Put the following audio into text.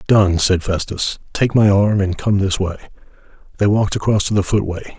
"Done," said Festus. "Take my arm and come this way." They walked across to the footway.